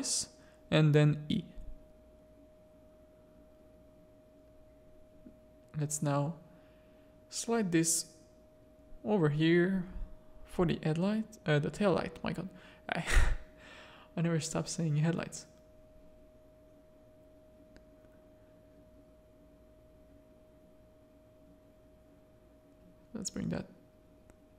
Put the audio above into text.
and then E. Let's now slide this over here for the headlight, the tail light. My god, I never stop saying headlights. Let's bring that